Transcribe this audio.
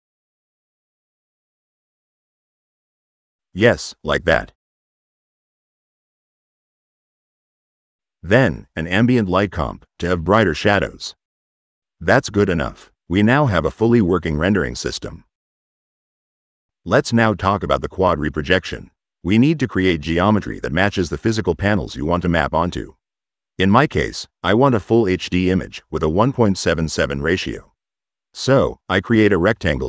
Yes, like that. Then, an ambient light comp to have brighter shadows. That's good enough. We now have a fully working rendering system. Let's now talk about the quad reprojection. We need to create geometry that matches the physical panels you want to map onto. In my case, I want a full HD image with a 1.77 ratio. So, I create a rectangle